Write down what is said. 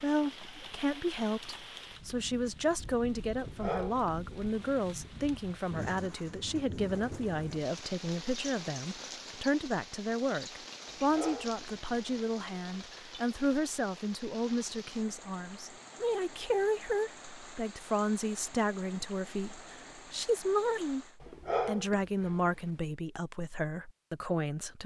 Well, can't be helped. So she was just going to get up from her log when the girls, thinking from her attitude that she had given up the idea of taking a picture of them, turned back to their work. Bonzi dropped the pudgy little hand and threw herself into old Mr. King's arms. "May I carry her?" begged Phronsie, staggering to her feet. "She's mine!" And dragging the Marken baby up with her. The coins, to